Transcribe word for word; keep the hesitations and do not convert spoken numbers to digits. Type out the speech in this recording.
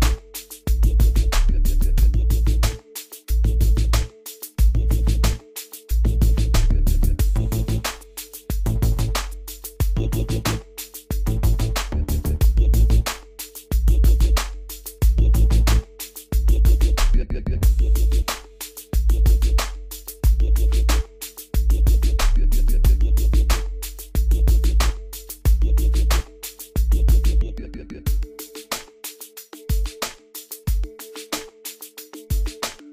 (no speech)